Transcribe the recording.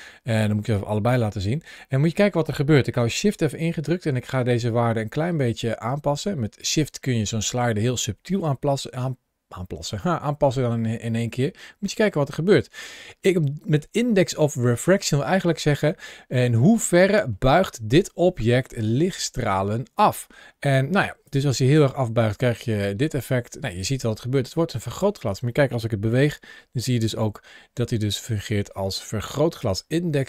En dan moet ik even allebei laten zien. En moet je kijken wat er gebeurt. Ik hou Shift even ingedrukt en ik ga deze waarde een klein beetje aanpassen. Met Shift kun je zo'n slider heel subtiel aanpassen dan in één keer. Moet je kijken wat er gebeurt. Met index of refraction wil eigenlijk zeggen in hoeverre buigt dit object lichtstralen af. En nou ja, dus als je heel erg afbuigt krijg je dit effect. Nou, je ziet wat er gebeurt. Het wordt een vergrootglas. Maar kijk, als ik het beweeg, dan zie je dus ook dat hij dus fungeert als vergrootglas. Index